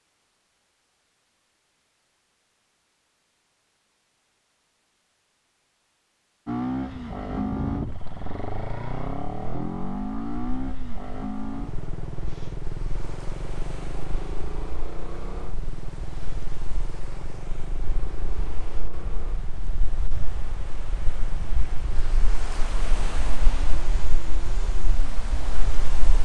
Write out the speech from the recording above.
(no speech)